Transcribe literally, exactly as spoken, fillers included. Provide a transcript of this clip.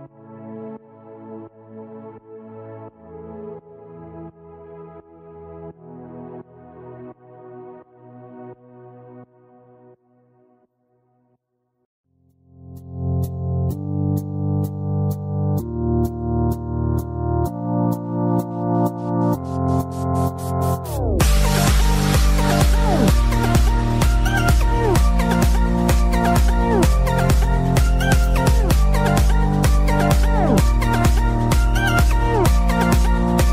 (no speech)